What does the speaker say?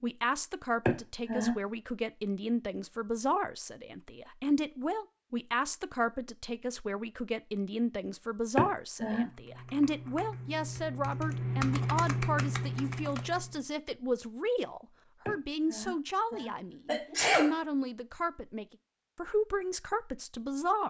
We asked the carpet to take us where we could get Indian things for bazaars, said Anthea. And it will. We asked the carpet to take us where we could get Indian things for bazaars, said Anthea. And it will. Yes, said Robert. And the odd part is that you feel just as if it was real. Her being so jolly, I mean. And not only the carpet making. For who brings carpets to bazaars?